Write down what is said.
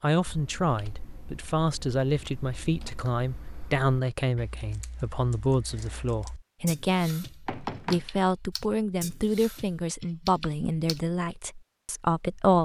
I often tried, but fast as I lifted my feet to climb, down they came again, upon the boards of the floor. And again, they fell to pouring them through their fingers and bubbling in their delight. Of it all,